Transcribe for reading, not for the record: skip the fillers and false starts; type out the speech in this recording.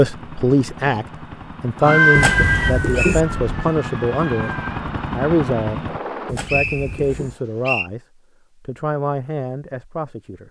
Police Act, and finding that the offense was punishable under it, I resolved, when striking occasions should arise, to try my hand as prosecutor.